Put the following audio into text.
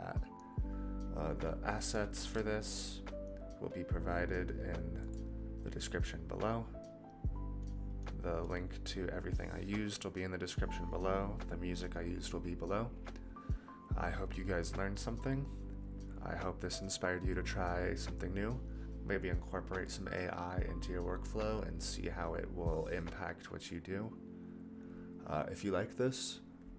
that. The assets for this will be provided in the description below. The link to everything I used will be in the description below. The music I used will be below. I hope you guys learned something. I hope this inspired you to try something new. Maybe incorporate some AI into your workflow and see how it will impact what you do. If you like this,